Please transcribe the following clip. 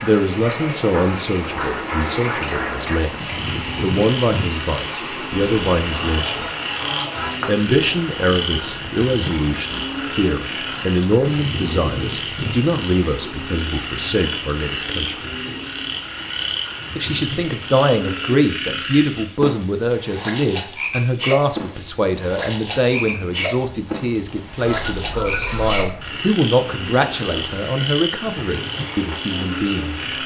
There is nothing so unsociable and sociable as man, the one by his vice, the other by his nature. Ambition, arrogance, irresolution, fear, and inordinate desires do not leave us because we forsake our native country. If she should think of dying of grief, that beautiful bosom would urge her to live, and her glass would persuade her, and the day when her exhausted tears give place to the first smile, who will not congratulate her on her recovery? Be the human being.